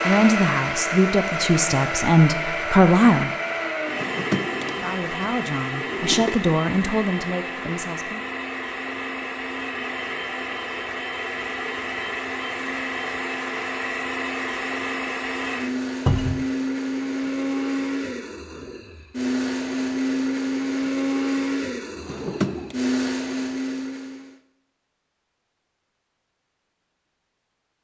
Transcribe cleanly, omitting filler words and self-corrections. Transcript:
ran to the house, leaped up the 2 steps, and Carlyle! Not with Hal, John. I shut the door and told them to make themselves comfortable.